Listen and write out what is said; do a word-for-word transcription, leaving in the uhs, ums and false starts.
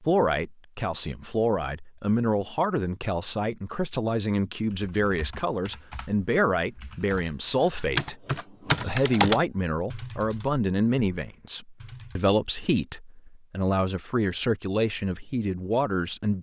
Fluorite, calcium fluoride, a mineral harder than calcite and crystallizing in cubes of various colors, and barite, barium sulfate, a heavy white mineral, are abundant in many veins. Develops heat and allows a freer circulation of heated waters and